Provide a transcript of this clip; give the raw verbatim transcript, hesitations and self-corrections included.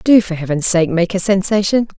Do for heaven's sake make a sensation.